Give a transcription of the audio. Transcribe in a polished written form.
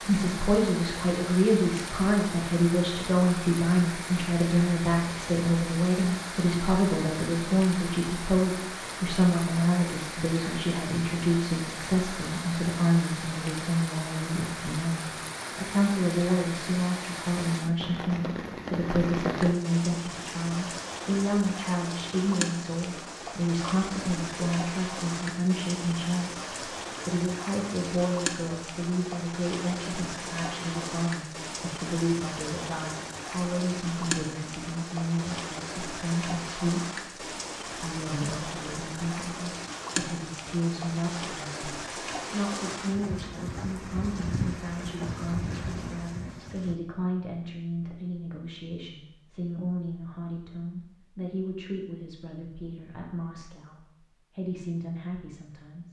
Mrs. Poyser was quite agreeably surprised that Hetty wished to go and see Dinah and try to bring her back to stay over the wedding. It is probable that the reforms which she proposed were somewhat analogous to those which she had introduced so successfully into the armies in the reform law of 1809. A council of war was soon after called in Washington for the purpose of giving an identity to trial. A young, childish, ignorant soul, he was constantly displaying trust in an unshaken chance. But it was hard for a boy or girl to believe that a great wretchedness could actually be done, as to believe that they would die. Already something good was beginning to mean that it was strange and sweet. Already also was uncomfortable, because his tears were not suppressed. Not so clear which felt some confidence and found she was gone for forever. So he declined entering into any negotiation, saying only in a haughty tone that he would treat with his brother Peter at Moscow. Hetty seemed unhappy sometimes.